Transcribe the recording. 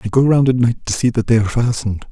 I go round at night to see that they are fastened.